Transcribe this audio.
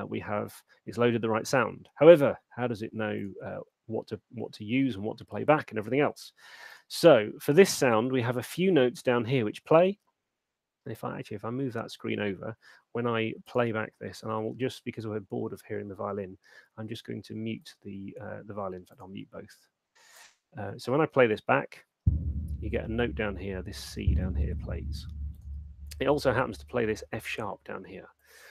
it's loaded the right sound. However, how does it know what to use and what to play back and everything else? So for this sound, we have a few notes down here which play. And if I move that screen over, when I play back this, and I'll just, because we're bored of hearing the violin, I'm just going to mute the violin. In fact, I'll mute both. So when I play this back, you get a note down here. This C down here plays. It also happens to play this F sharp down here.